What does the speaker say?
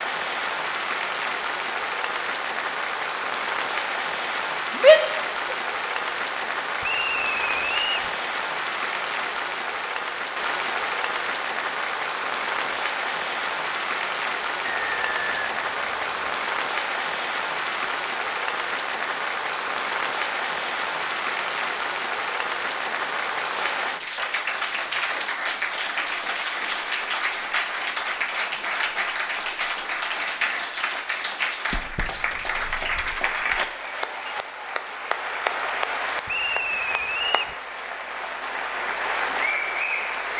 (no speech)